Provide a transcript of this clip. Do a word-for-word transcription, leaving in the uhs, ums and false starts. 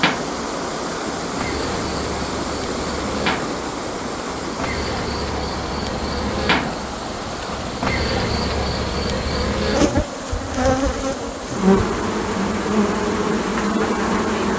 (no speech)